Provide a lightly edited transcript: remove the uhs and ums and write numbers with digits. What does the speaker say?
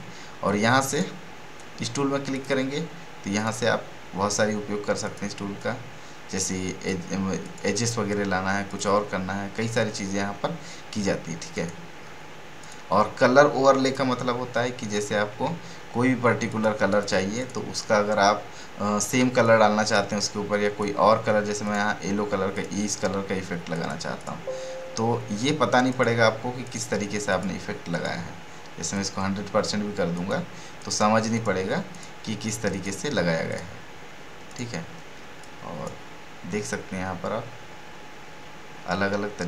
और यहाँ से इस टूल में क्लिक करेंगे तो यहाँ से आप बहुत सारी उपयोग कर सकते हैं इस टूल का, जैसे एजेस वगैरह लाना है, कुछ और करना है, कई सारी चीज़ें यहाँ पर की जाती है, ठीक है। और कलर ओवरले का मतलब होता है कि जैसे आपको कोई भी पर्टिकुलर कलर चाहिए तो उसका अगर आप सेम कलर डालना चाहते हैं उसके ऊपर, या कोई और कलर, जैसे मैं यहाँ येलो कलर का इस कलर का इफेक्ट लगाना चाहता हूँ, तो ये पता नहीं पड़ेगा आपको कि किस तरीके से आपने इफेक्ट लगाया है। जैसे मैं इसको 100% भी कर दूंगा तो समझ नहीं पड़ेगा कि किस तरीके से लगाया गया है, ठीक है। और देख सकते हैं यहाँ पर आप अलग अलग